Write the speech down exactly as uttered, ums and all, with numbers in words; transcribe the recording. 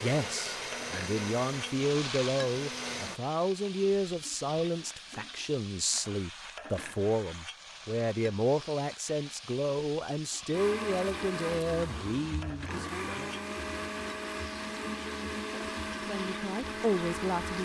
Yes, and in yon field below, a thousand years of silenced factions sleep. The Forum, where the immortal accents glow, and still the eloquent air breathes. Wendy Clark, always glad to be